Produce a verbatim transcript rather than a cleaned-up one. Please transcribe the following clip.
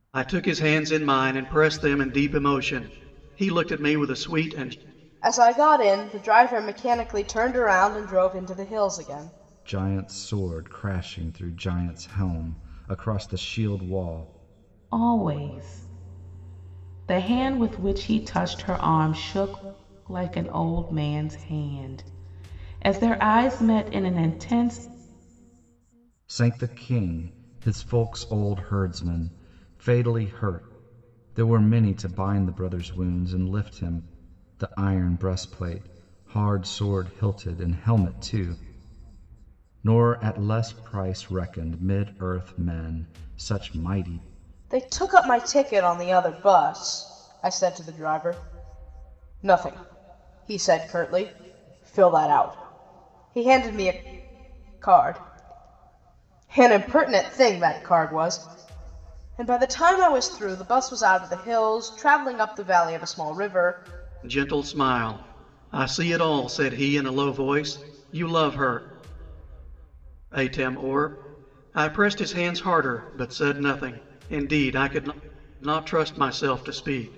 I took his hands in mine and pressed them in deep emotion. He looked at me with a sweet and... As I got in, the driver mechanically turned around and drove into the hills again. Giant's sword crashing through Giant's helm, across the shield wall. Always. The hand with which he touched her arm shook like an old man's hand. As their eyes met in an intense... Sank the king, his folk's old herdsman, fatally hurt. There were many to bind the brother's wounds and lift him. The iron breastplate, hard sword hilted, and helmet too. Nor at less price reckoned mid-earth men, such mighty... They took up my ticket on the other bus, I said to the driver. Nothing, he said curtly. Fill that out. He handed me a card. An impertinent thing that card was. And by the time I was through, the bus was out of the hills, traveling up the valley of a small river. Gentle smile. I see it all, said he in a low voice. You love her. Atem Or. I pressed his hands harder, but said nothing. Indeed, I could not trust myself to speak.